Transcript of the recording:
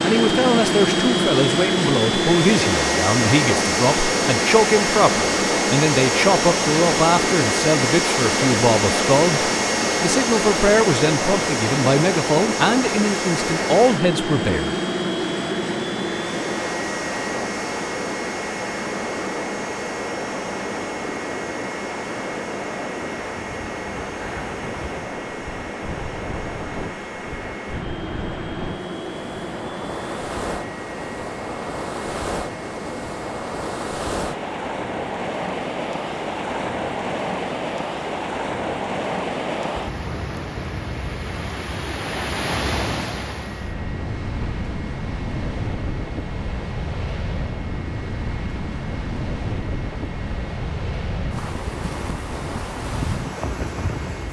and he was telling us there's two fellas waiting below to pull his heel down when he gets the drop and choke him properly, and then they chop up the rope after and sell the bits for a few bob of skull. The signal for prayer was then promptly given by megaphone, and in an instant all heads were bared.